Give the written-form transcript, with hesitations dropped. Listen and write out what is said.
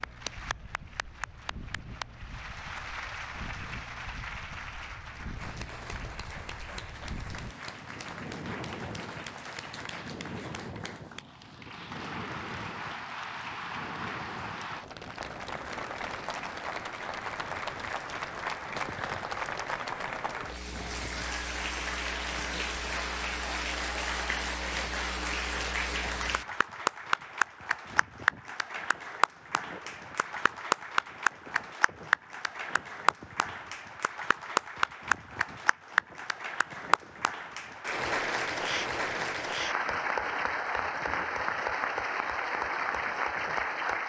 (no speech)